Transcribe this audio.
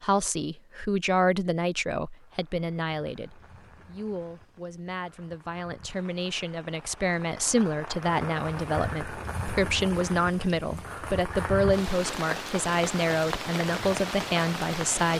Halsey, who jarred the nitro, had been annihilated. Ewell was mad from the violent termination of an experiment similar to that now in development. Prescription was non-committal, but at the Berlin postmark his eyes narrowed and the knuckles of the hand by his side